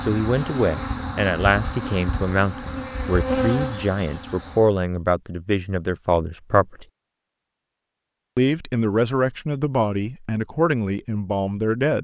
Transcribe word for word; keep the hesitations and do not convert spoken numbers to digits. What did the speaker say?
So he went away, and at last he came to a mountain, where three giants were quarreling about the division of their father's property. Believed in the resurrection of the body, and accordingly embalmed their dead.